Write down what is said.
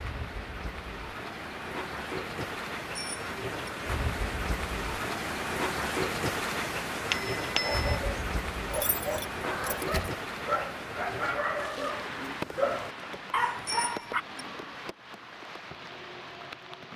(no speech)